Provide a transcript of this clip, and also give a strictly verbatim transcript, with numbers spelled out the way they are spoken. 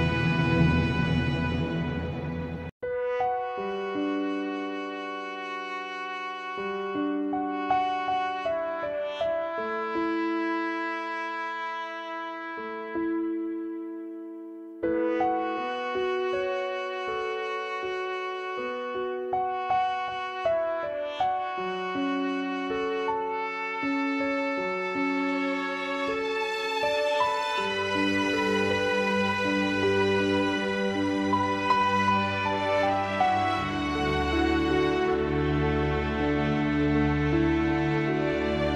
(no speech)